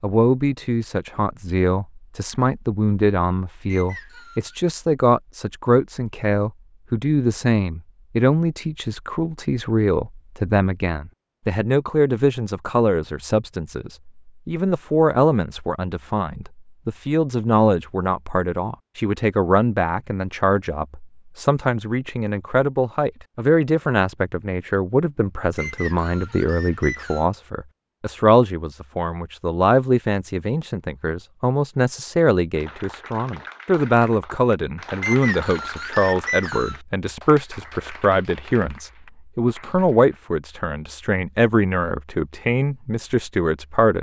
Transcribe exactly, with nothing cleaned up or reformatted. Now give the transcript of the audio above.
A woe be to such hot zeal to smite the wounded on the field. It's just they got such groats and kale who do the same. It only teaches cruelties real to them again. They had no clear divisions of colors or substances. Even the four elements were undefined. The fields of knowledge were not parted off. She would take a run back and then charge up, sometimes reaching an incredible height. A very different aspect of nature would have been present to the mind of the early Greek philosopher. Astrology was the form which the lively fancy of ancient thinkers almost necessarily gave to astronomy. After the Battle of Culloden had ruined the hopes of Charles Edward and dispersed his prescribed adherents, it was Colonel Whitefoot's turn to strain every nerve to obtain Mister Stuart's pardon.